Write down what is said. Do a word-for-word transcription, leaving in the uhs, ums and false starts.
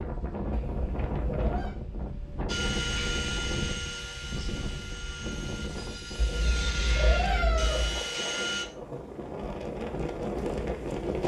(no speech)